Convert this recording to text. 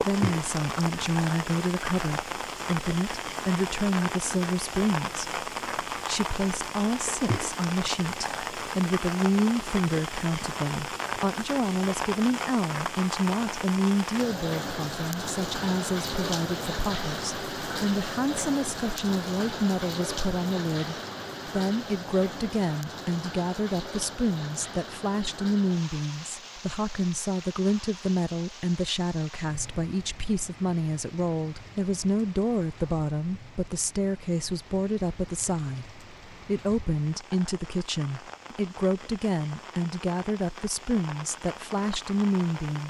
Then they saw Aunt Joanna go to the cupboard, open it, and return with the silver spoons. She placed all 6 on the sheet, and with a lean finger counted them. Aunt Joanna was given an L and not a mean deal bird coffin such as is provided for paupers, and the handsomest touching of white metal was put on the lid. Then it groped again and gathered up the spoons that flashed in the moonbeams. The Hawkins saw the glint of the metal and the shadow cast by each piece of money as it rolled. There was no door at the bottom, but the staircase was boarded up at the side. It opened into the kitchen. It groped again and gathered up the spoons that flashed in the moonbeams.